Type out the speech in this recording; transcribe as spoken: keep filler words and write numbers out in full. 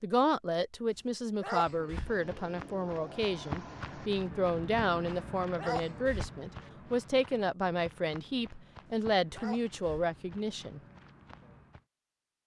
The gauntlet, to which Missus Micawber referred upon a former occasion, being thrown down in the form of an advertisement, was taken up by my friend Heap and led to mutual recognition.